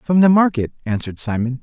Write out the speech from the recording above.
"From the market," answered Simon.